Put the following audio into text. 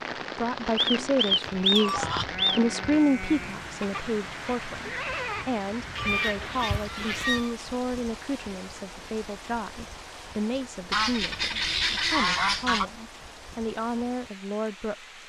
brought by crusaders from the east, and the screaming peacocks in the paved courtyard, and, in the great hall are to be seen the sword and accoutrements of the fabled god, the mace of the kingmaker, the helmet of Cromwell, and the armor of Lord Brooke,